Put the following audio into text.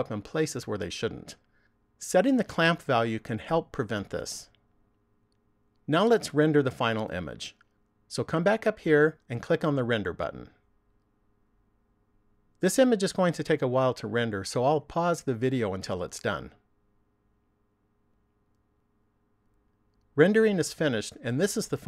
up in places where they shouldn't. Setting the clamp value can help prevent this. Now let's render the final image. So come back up here and click on the render button. This image is going to take a while to render, so I'll pause the video until it's done. Rendering is finished, and this is the